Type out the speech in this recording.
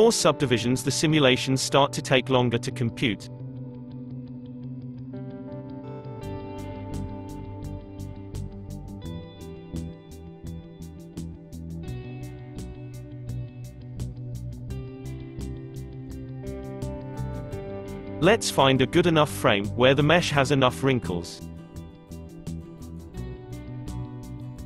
For subdivisions, the simulations start to take longer to compute. Let's find a good enough frame, where the mesh has enough wrinkles.